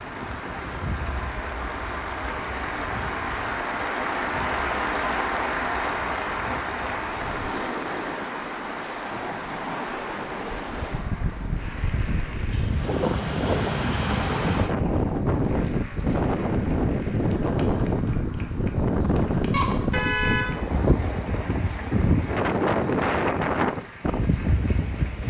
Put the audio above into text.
(no speech)